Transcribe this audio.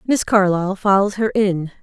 Miss Carlyle follows her in.